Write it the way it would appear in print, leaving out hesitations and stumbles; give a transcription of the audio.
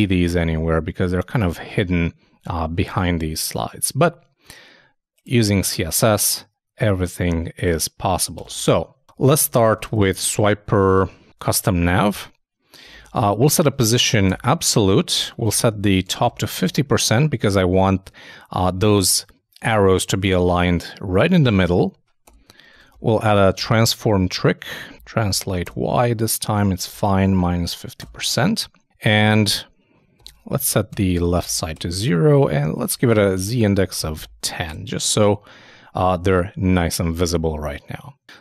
these anywhere because they're kind of hidden behind these slides. But using CSS, everything is possible. So let's start with Swiper custom nav. We'll set a position absolute. We'll set the top to 50% because I want those arrows to be aligned right in the middle. We'll add a transform trick, translate Y this time, it's fine, minus 50%. And let's set the left side to 0 and let's give it a Z index of 10, just so they're nice and visible right now.